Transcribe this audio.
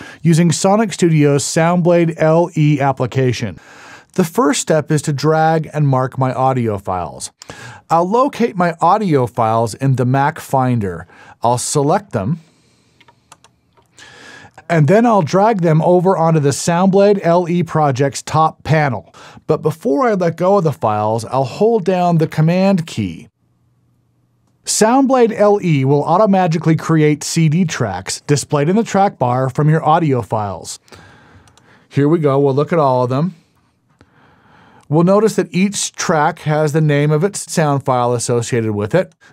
using Sonic Studio's Soundblade LE application. The first step is to drag and mark my audio files. I'll locate my audio files in the Mac Finder. I'll select them, and then I'll drag them over onto the Soundblade LE project's top panel. But before I let go of the files, I'll hold down the Command key. Soundblade LE will automatically create CD tracks displayed in the track bar from your audio files. Here we go, we'll look at all of them. We'll notice that each track has the name of its sound file associated with it.